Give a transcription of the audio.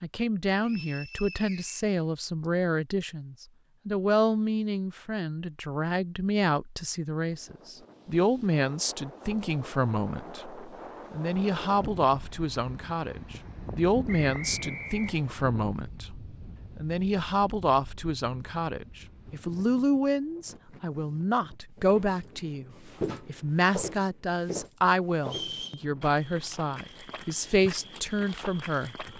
I came down here to attend a sale of some rare editions, and a well meaning friend dragged me out to see the races." The old man stood thinking for a moment, and then he hobbled off to his own cottage. "If Lulu wins, I will not go back to you. If Mascot does, I will." "You're by her side." His face turned from her